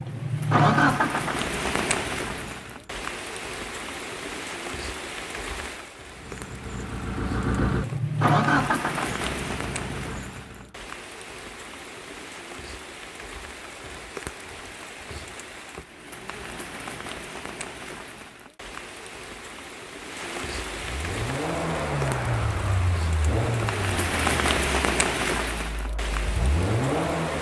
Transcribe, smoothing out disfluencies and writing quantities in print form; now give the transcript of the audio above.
(no speech)